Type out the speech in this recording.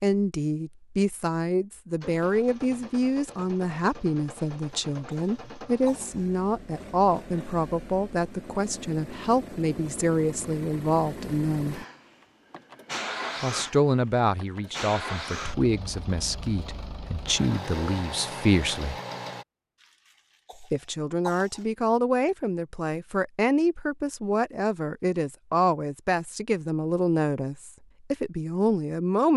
Indeed, besides the bearing of these views on the happiness of the children, it is not at all improbable that the question of health may be seriously involved in them. While strolling about, he reached often for twigs of mesquite and chewed the leaves fiercely. If children are to be called away from their play for any purpose whatever, it is always best to give them a little notice. If it be only a moment